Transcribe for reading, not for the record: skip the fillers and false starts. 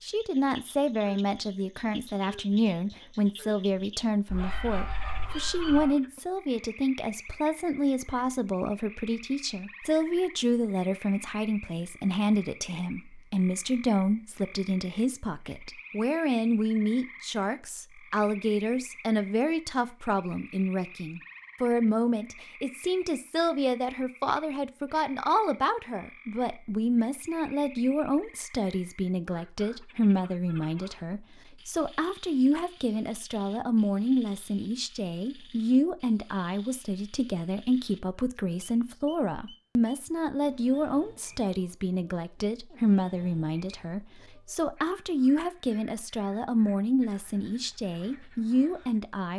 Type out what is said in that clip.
She did not say very much of the occurrence that afternoon when Sylvia returned from the fort, for she wanted Sylvia to think as pleasantly as possible of her pretty teacher. Sylvia drew the letter from its hiding place and handed it to him, and Mr. Doane slipped it into his pocket. "Wherein we meet sharks, alligators, and a very tough problem in wrecking." For a moment, it seemed to Sylvia that her father had forgotten all about her. "But we must not let your own studies be neglected," her mother reminded her. "So after you have given Estrella a morning lesson each day, you and I will study together and keep up with Grace and Flora." "You must not let your own studies be neglected," her mother reminded her. "So after you have given Estrella a morning lesson each day, you and I